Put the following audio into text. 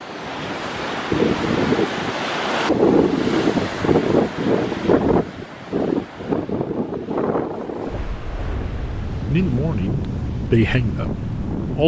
And in the morning they hang them.